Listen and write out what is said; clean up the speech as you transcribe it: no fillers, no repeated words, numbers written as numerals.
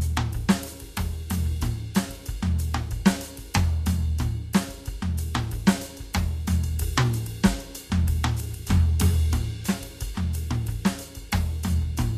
(no speech)